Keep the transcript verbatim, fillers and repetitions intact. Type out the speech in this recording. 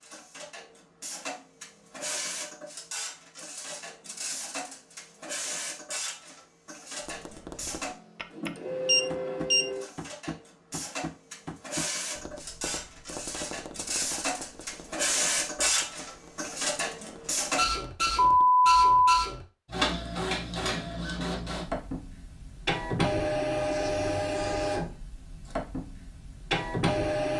(no speech)